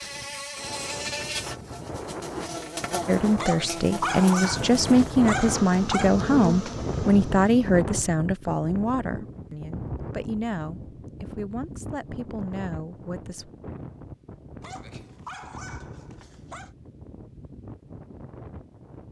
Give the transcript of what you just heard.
Tired and thirsty, and he was just making up his mind to go home when he thought he heard the sound of falling water. But you know, if we once let people know what this